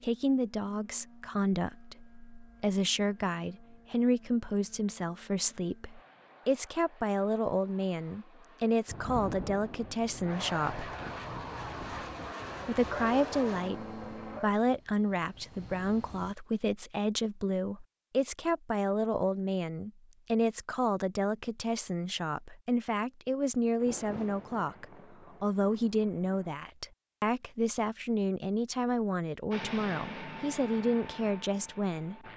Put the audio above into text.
Taking the dog's conduct as a sure guide, Henry composed himself for sleep. "It's kept by a little old man, and it's called a delicatessen shop." With a cry of delight, Violet unwrapped the brown cloth with its edge of blue. "It's kept by a little old man, and it's called a delicatessen shop." In fact, it was nearly 7 o'clock, although he didn't know that. "Back this afternoon any time I wanted, or tomorrow." He said he didn't care just when,